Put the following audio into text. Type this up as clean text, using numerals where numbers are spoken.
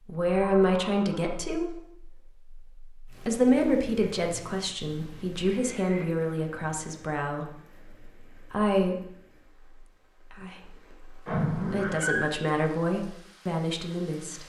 Where am I trying to get to? As the man repeated Jed's question, he drew his hand wearily across his brow. It doesn't much matter, boy. Vanished in the mist.